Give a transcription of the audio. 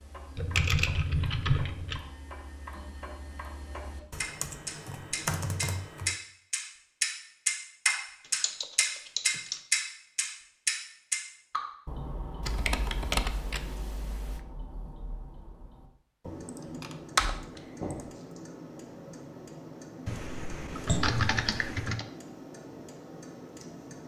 (no speech)